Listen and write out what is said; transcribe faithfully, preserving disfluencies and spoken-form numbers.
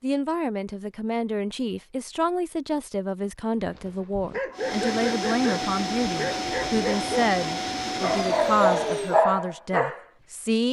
The environment of the commander-in-chief is strongly suggestive of his conduct of the war. And to lay the blame upon Beauty, who then said would be the cause of her father's death. See?